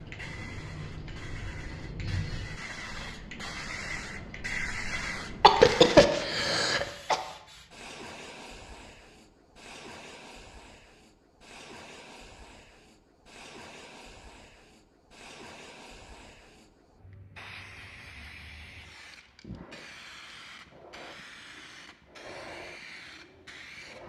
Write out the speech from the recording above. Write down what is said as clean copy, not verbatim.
(no speech)